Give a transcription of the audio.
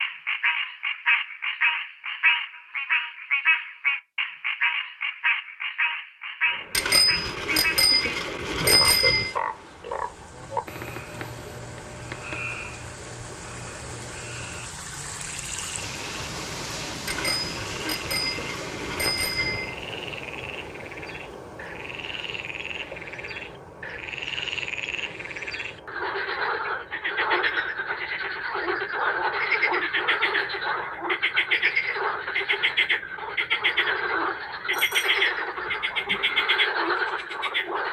(no speech)